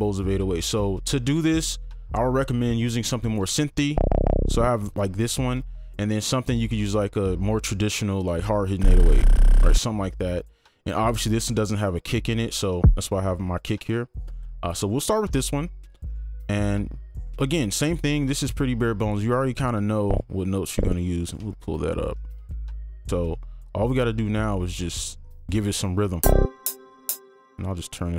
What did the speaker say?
expose the 808. So to do this, I would recommend using something more synthy. So I have like this one, and then something you could use like a more traditional, like hard hitting 808, or something like that. And obviously this one doesn't have a kick in it, so that's why I have my kick here. So we'll start with this one. And again, same thing. This is pretty bare bones. You already kind of know what notes you're going to use, and we'll pull that up. So all we got to do now is just give it some rhythm. And I'll just turn